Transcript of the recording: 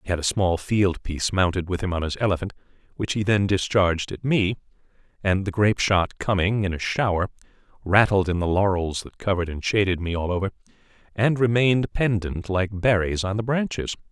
He had a small field piece mounted with him on his elephant, which he then discharged at me, and the grape shot coming in a shower, rattled in the laurels that covered and shaded me all over, and remained pendant like berries on the branches.